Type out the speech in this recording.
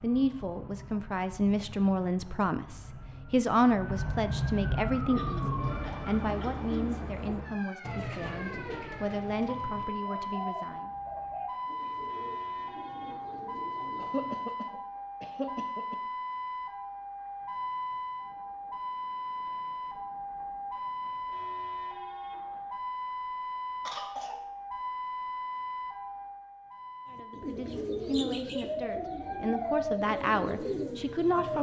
The needful was comprised in Mr. Morland's promise. His honor was pledged to make everything easy, and by what means their income was to be formed, whether landed property were to be resigned. Of the prodigious accumulation of dirt in the course of that hour, she could not for